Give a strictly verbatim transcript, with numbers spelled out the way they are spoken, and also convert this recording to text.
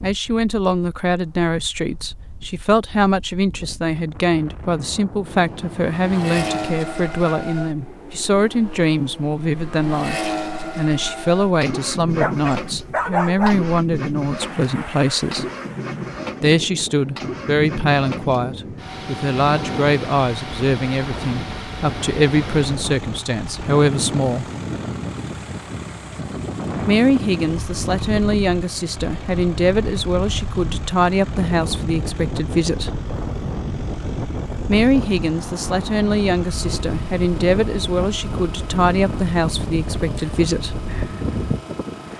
As she went along the crowded narrow streets, she felt how much of interest they had gained by the simple fact of her having learned to care for a dweller in them. She saw it in dreams more vivid than life, and as she fell away to slumber at nights, her memory wandered in all its pleasant places. There she stood, very pale and quiet, with her large grave eyes observing everything, up to every present circumstance, however small. Mary Higgins, the slatternly younger sister, had endeavoured as well as she could to tidy up the house for the expected visit. Mary Higgins, the slatternly younger sister, had endeavoured as well as she could to tidy up the house for the expected visit.